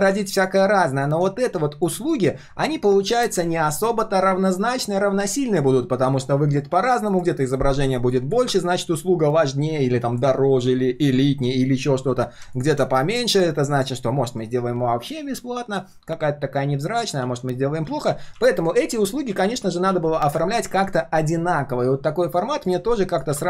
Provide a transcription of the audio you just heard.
родить всякое разное. Но вот это вот услуги, они, получается, не особо-то равнозначные, равносильные будут, потому что выглядит по-разному. Где-то изображение будет больше, значит, услуга важнее, или там дороже, или элитнее, или еще что-то. Где-то поменьше, это значит, что, может, мы сделаем вообще бесплатно, какая-то такая невзрачная, а может, мы сделаем плохо. Поэтому эти услуги, конечно же, надо было оформлять как-то одинаково. И вот такой формат мне тоже как-то сразу